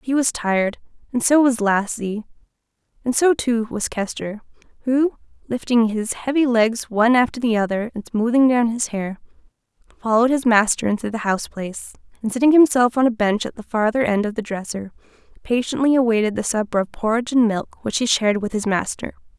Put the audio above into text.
He was tired, and so was Lassie. And so too was Kester, who, lifting his heavy legs one after the other and smoothing down his hair, followed his master into the house-place, and sitting himself on a bench at the farther end of the dresser, patiently awaited the supper of porridge and milk which he shared with his master.